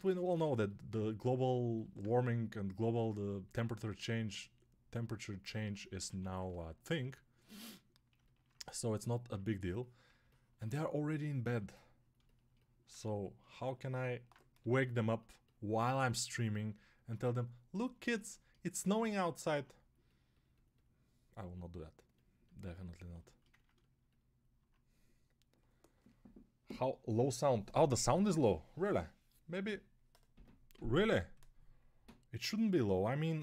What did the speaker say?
we all know that the global warming and the temperature change is now a thing, so it's not a big deal, and they are already in bed. So how can I wake them up while I'm streaming and tell them, look kids, it's snowing outside? I will not do that. Definitely not. How low sound? Oh, the sound is low. Really? Maybe. Really? It shouldn't be low. I mean,